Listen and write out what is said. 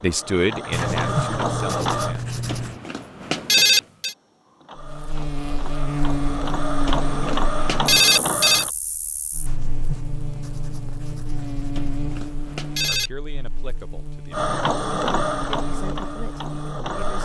They stood in an attitude of self-defense. Are purely inapplicable to the